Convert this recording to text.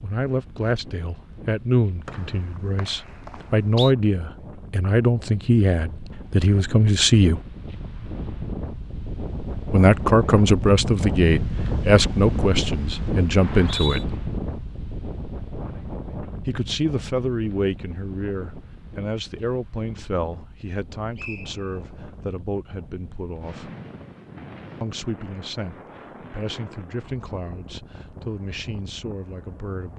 When I left Glassdale at noon, continued Bryce, I had no idea, and I don't think he had, that he was coming to see you. When that car comes abreast of the gate, ask no questions and jump into it. He could see the feathery wake in her rear, and as the aeroplane fell, he had time to observe that a boat had been put off. Long sweeping ascent, passing through drifting clouds till the machine soared like a bird above.